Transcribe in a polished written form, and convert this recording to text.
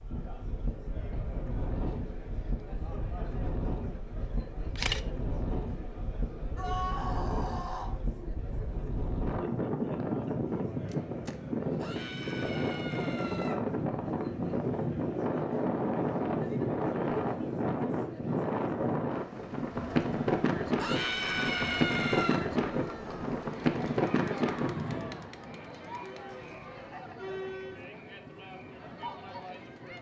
(no speech)